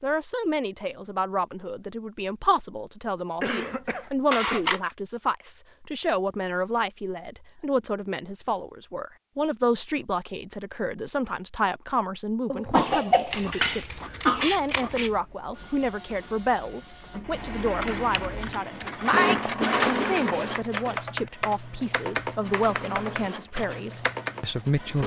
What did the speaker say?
There are so many tales about Robin Hood that it would be impossible to tell them all here, and one or two will have to suffice, to show what manner of life he led, and what sort of men his followers were. One of those street blockades had occurred that sometimes tie up commerce and movement quite suddenly in a big city. And then Anthony Rockwell, who never cared for bells, went to the door of his library and shouted, "Mike!" in the same voice that had once chipped off pieces of the welkin on the Kansas prairies. Of Mitchell